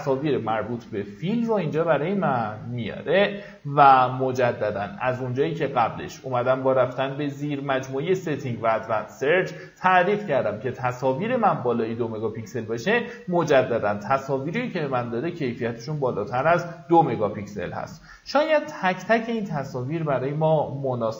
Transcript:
تصاویر مربوط به فیل رو اینجا برای من میاره و مجددا از اونجایی که قبلش اومدم با رفتن به زیر مجموعه ستینگ و ادوانس سرچ تعریف کردم که تصاویر من بالای 2 مگاپیکسل باشه، مجددا تصاویری که من داده کیفیتشون بالاتر از 2 مگاپیکسل هست. شاید تک تک این تصاویر برای ما مناسب